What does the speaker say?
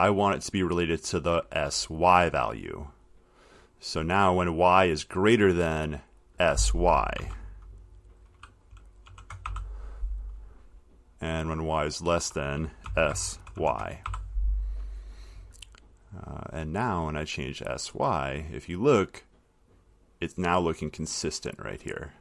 I want it to be related to the sy value. So now when y is greater than sy, and when y is less than sy. And now when I change sy, if you look, it's now looking consistent right here.